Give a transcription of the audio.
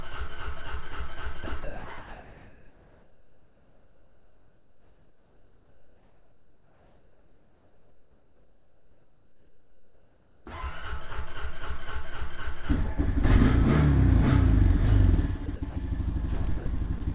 (no speech)